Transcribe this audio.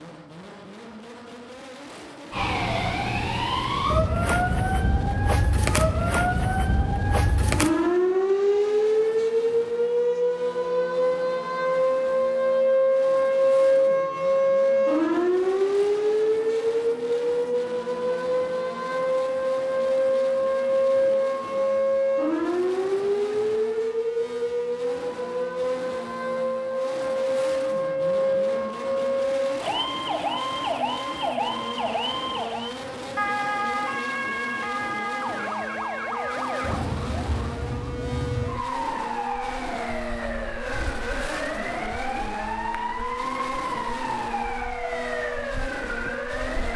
(no speech)